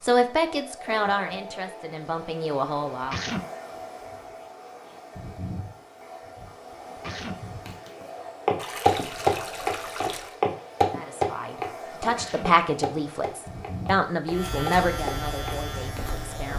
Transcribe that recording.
So if Beckett's crowd aren't interested in bumping you a whole lot... Satisfied. Touched the package of leaflets. Fountain of Youth will never get another boy baby to experiment.